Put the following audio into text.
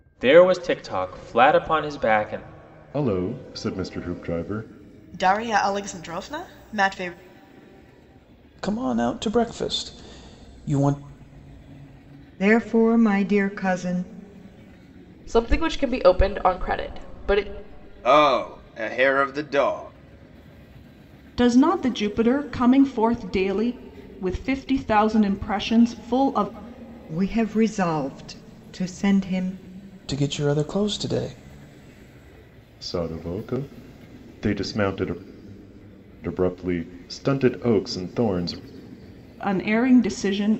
There was Tik-Tok, flat upon his back and... "Hello," said Mr. Hoopdriver. "Daria Alexandrovna? Matvey..." "Come on out to breakfast. You want..." "Therefore, my dear cousin..." Something which can be opened on credit, but it... "Oh, a hair of the dog." "Does not the Jupiter, coming forth daily, with 50,000 impressions full of..." "We have resolved to send him..." "To get your other clothes today." Sadavoka. They dismounted abruptly, stunted oaks and thorns. "Unerring decision..."